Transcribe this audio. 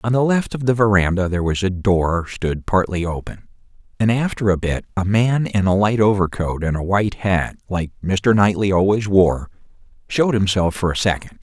On the left of the veranda there was a door stood partly open, and after a bit a man in a light overcoat and a white hat, like Mr. Knightley always wore, showed himself for a second.